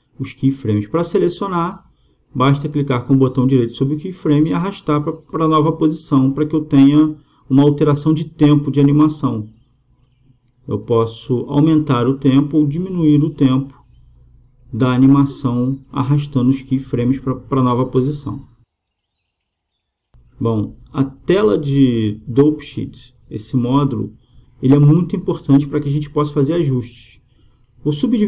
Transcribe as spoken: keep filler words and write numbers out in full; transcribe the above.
os keyframes. Para selecionar, basta clicar com o botão direito sobre o keyframe e arrastar para a nova posição, para que eu tenha uma alteração de tempo de animação. Eu posso aumentar o tempo ou diminuir o tempo da animação arrastando os keyframes para a nova posição. Bom, a tela de Dope Sheet, esse módulo, ele é muito importante para que a gente possa fazer ajustes. Vou subdividir